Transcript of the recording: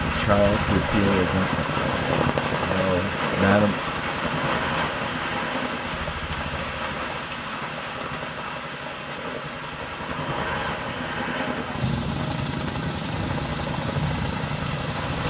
child to appeal against it. Madam.